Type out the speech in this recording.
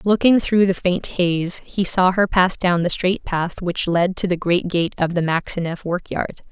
Looking through the faint haze, he saw her pass down the straight path which led to the great gate of the Maxineff workyard.